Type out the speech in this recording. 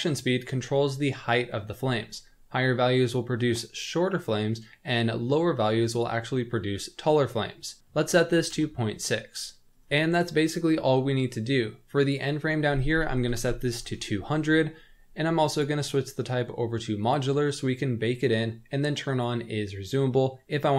Action speed controls the height of the flames. Higher values will produce shorter flames, and lower values will actually produce taller flames. Let's set this to 0.6. And that's basically all we need to do. For the end frame down here, I'm going to set this to 200, and I'm also going to switch the type over to modular so we can bake it in and then turn on is resumable if I want